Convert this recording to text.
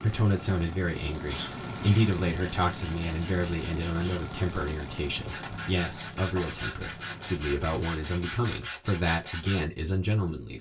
Her tone had sounded very angry. Indeed, of late, her talks of me had invariably ended on a note of temper and irritation. Yes, of real temper. To be about one is unbecoming, for that, again, is ungentlemanly,